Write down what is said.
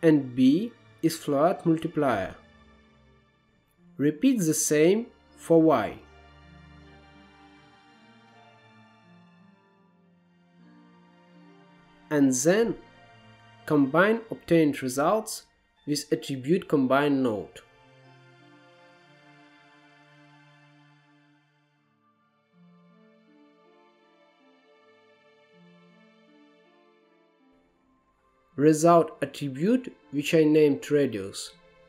and b is flat multiplier. Repeat the same for y. And then combine obtained results with attribute combine node. Result attribute, which I named radius,